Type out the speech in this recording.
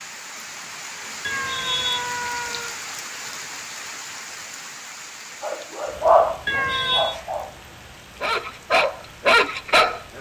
(no speech)